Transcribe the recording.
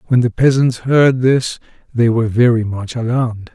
When the peasants heard this, they were very much alarmed.